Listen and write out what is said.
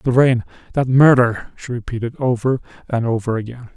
Lorraine, that murder, she repeated over and over again.